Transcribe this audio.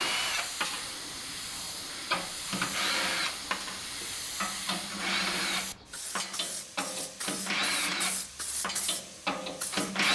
(no speech)